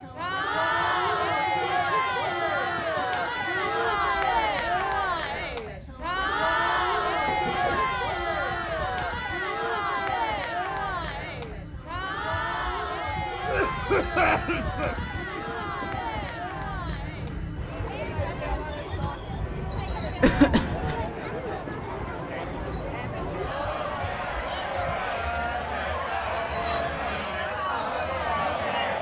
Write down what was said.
(no speech)